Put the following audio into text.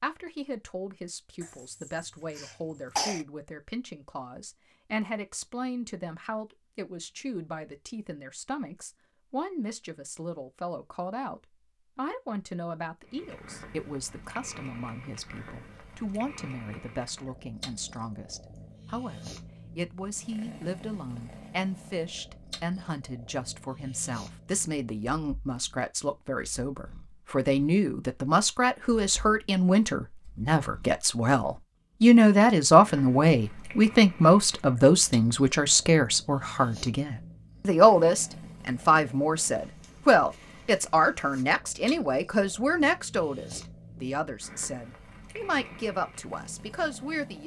After he had told his pupils the best way to hold their food with their pinching claws, and had explained to them how it was chewed by the teeth in their stomachs, one mischievous little fellow called out, "I want to know about the eels." It was the custom among his people to want to marry the best-looking and strongest. However, it was he lived alone and fished and hunted just for himself. This made the young muskrats look very sober, for they knew that the muskrat who is hurt in winter never gets well. You know, that is often the way we think most of those things which are scarce or hard to get. The oldest and 5 more said, "Well, it's our turn next anyway, 'cause we're next oldest." The others said, "You might give up to us because we're the